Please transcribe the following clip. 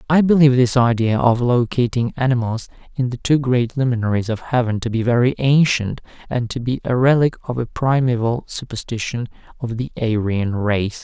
I believe this idea of locating animals in the two great luminaries of heaven to be very ancient and to be a relic of a primeval superstition of the Aryan race.